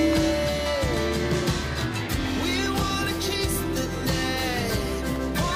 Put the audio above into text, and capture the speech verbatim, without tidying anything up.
(no speech)